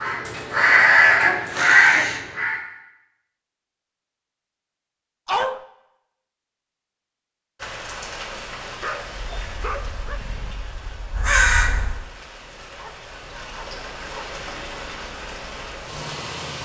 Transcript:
(no speech)